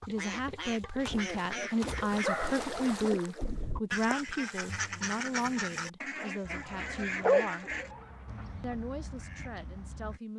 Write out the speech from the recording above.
It is a half-bred Persian cat, and its eyes are perfectly blue, with round pupils, not elongated, as those of cats usually are. Their noiseless tread and stealthy movement